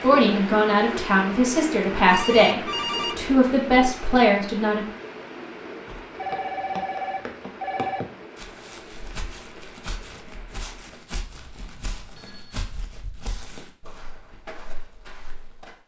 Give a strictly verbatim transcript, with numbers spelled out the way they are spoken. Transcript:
Jordy had gone out of town with his sister to pass the day. Two of the best players did not...